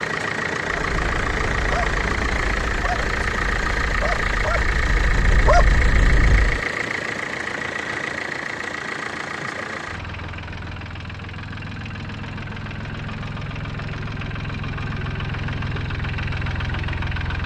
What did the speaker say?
(no speech)